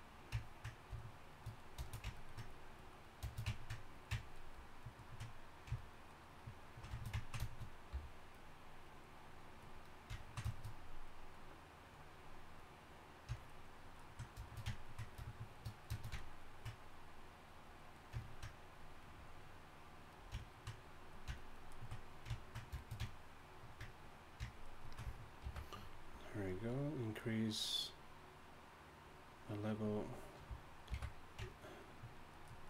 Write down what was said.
There we go, increase the level